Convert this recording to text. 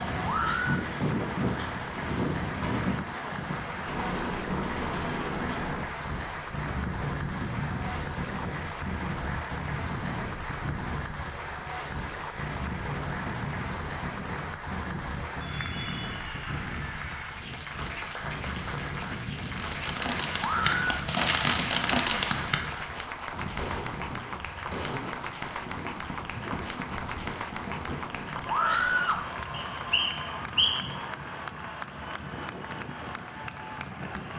(no speech)